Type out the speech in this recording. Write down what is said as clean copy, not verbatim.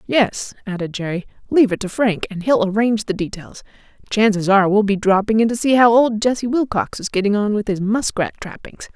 "Yes," added Jerry. "Leave it to Frank, and he'll arrange the details. Chances are we'll be dropping in to see how old Jesse Wilcox is getting on with his muskrat trappings."